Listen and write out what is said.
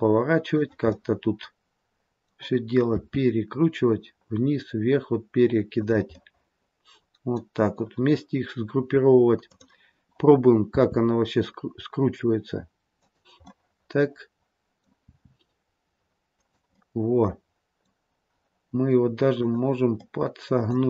поворачивать, как-то тут все дело перекручивать, вниз, вверх, вот перекидать. Вот так вот вместе их сгруппировать. Пробуем, как оно вообще скручивается. Так. Вот. Мы его даже можем подсогнуть.